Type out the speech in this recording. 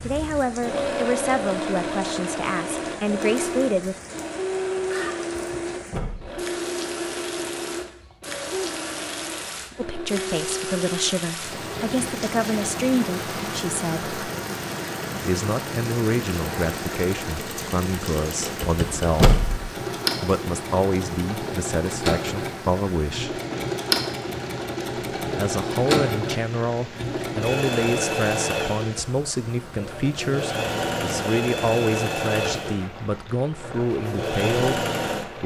Today, however, there were several who had questions to ask, and Grace waited with... a pictured face with a little shiver. I guess that the governess dreamed it, she said. It is not an original gratification coming to us on itself, but must always be the satisfaction of a wish. As a whole and in general, and only lay stress upon its most significant features, is really always a tragedy, but gone through in detail,